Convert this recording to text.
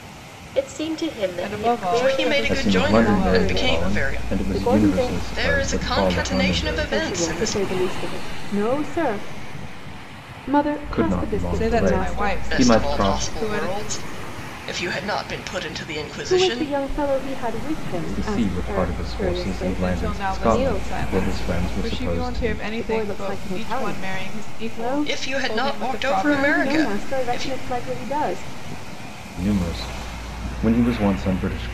It seemed to him that he made a good joiner and became a very... There is a concatenation of events in this... No, sir. Mother, pass the biscuit. Say that to my wife. Best of all possible worlds. If you had not been put into the Inquisition... Who was the young fellow he had with him? The sea with part of his forces and landed in Scotland, where his friends were supposed to... of anything but each one marrying his equal. If you had not walked over America... No, master, that's likely he does. Numerous. When he was once on British